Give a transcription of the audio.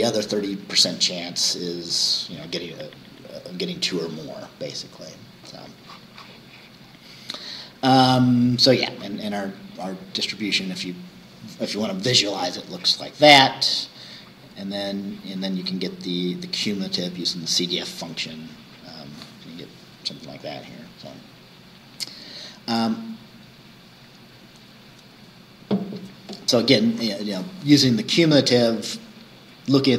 The other 30% chance is, you know, getting 2 or more, basically. So yeah, and our distribution, if you want to visualize it, looks like that, and then you can get the cumulative using the CDF function. You can get something like that here. So again, you know, using the cumulative, looking at